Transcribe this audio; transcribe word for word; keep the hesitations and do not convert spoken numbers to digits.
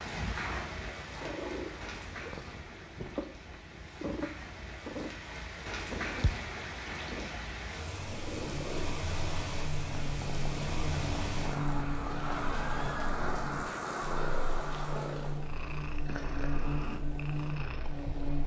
(no speech)